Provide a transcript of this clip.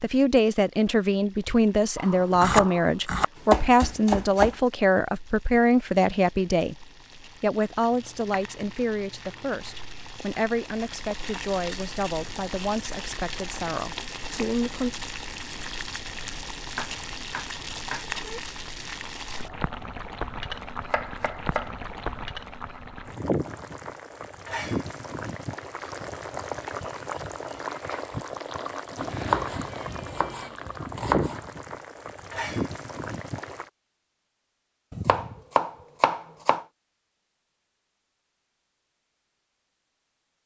The few days that intervened between this and their lawful marriage were passed in the delightful care of preparing for that happy day, yet with all its delights inferior to the first, when every unexpected joy was doubled by the once expected sorrow.